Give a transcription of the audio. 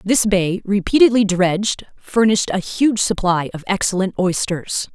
This bay, repeatedly dredged, furnished a huge supply of excellent oysters.